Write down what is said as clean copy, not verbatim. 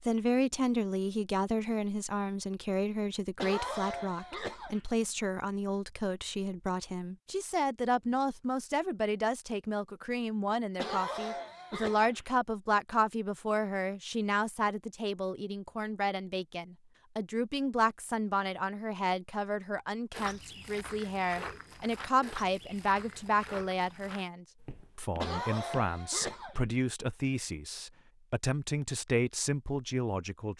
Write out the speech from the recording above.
Then very tenderly he gathered her in his arms and carried her to the great flat rock and placed her on the old coat she had brought him. She said that up north most everybody does take milk or cream, one in their coffee. With a large cup of black coffee before her, she now sat at the table eating cornbread and bacon. A drooping black sunbonnet on her head covered her unkempt, grizzly hair, and a cob pipe and bag of tobacco lay at her hand. Buffon in France produced a thesis attempting to state simple geological